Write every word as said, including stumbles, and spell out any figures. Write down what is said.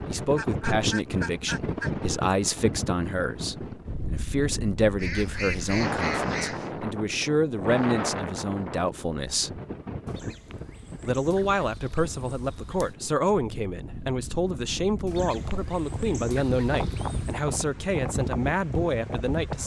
He spoke with passionate conviction, his eyes fixed on hers, in a fierce endeavor to give her his own confidence and to assure the remnants of his own doubtfulness. That a little while after Percival had left the court, Sir Owen came in, and was told of the shameful wrong put upon the queen by the unknown knight, and how Sir Kay had sent a mad boy after the knight to